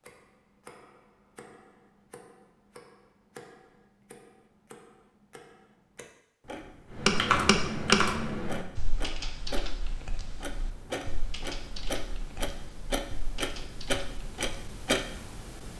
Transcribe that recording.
(no speech)